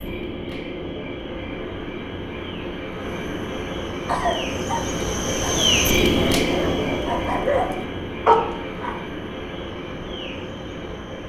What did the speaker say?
(no speech)